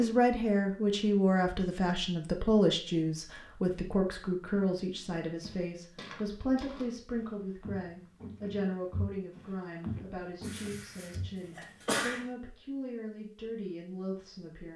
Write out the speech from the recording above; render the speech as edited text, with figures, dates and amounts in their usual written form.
His red hair, which he wore after the fashion of the Polish Jews, with the corkscrew curls each side of his face, was plentifully sprinkled with gray, a general coating of grime about his cheeks and his chin, gave him a peculiarly dirty and loathsome appearance.